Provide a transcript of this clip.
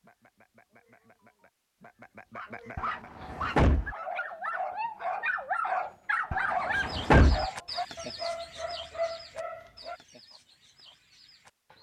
(no speech)